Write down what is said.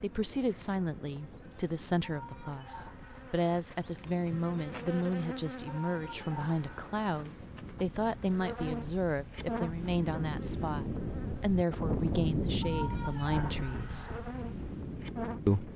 They proceeded silently to the centre of the Place, but as at this very moment the moon had just emerged from behind a cloud, they thought they might be observed if they remained on that spot, and therefore regained the shade of the lime trees.